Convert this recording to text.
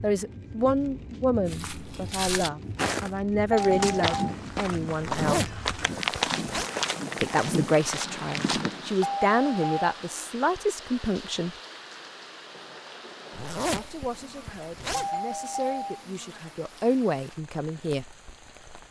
There is one woman that I love, and I never really loved anyone else. I think that was the greatest triumph. She was down on him without the slightest compunction. After what has occurred, it is necessary that you should have your own way in coming here.